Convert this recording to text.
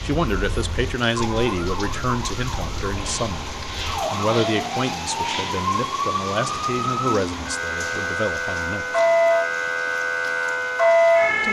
She wondered if this patronizing lady would return to Hintock during the summer, and whether the acquaintance which had been nipped on the last occasion of her residence there would develop on the next.